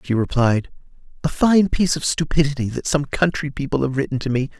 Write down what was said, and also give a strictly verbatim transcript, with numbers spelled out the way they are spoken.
He replied, "A fine piece of stupidity that some country people have written to me,